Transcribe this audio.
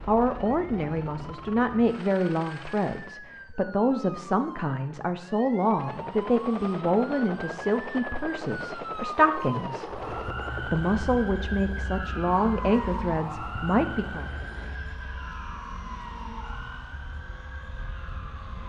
Our ordinary muscles do not make very long threads, but those of some kinds are so long that they can be woven into silky purses or stockings. The muscle which makes such long anchor threads might be called